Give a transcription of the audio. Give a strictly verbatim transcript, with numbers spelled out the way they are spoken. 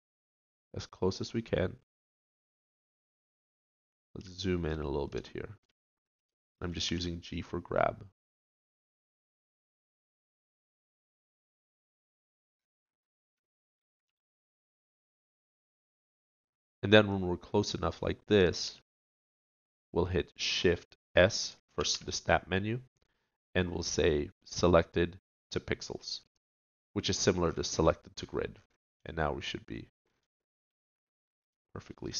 as close as we can. Let's zoom in a little bit here. I'm just using G for grab. And then when we're close enough like this, we'll hit Shift S for the snap menu, and we'll say selected to pixels, which is similar to selected to grid. And now we should be perfectly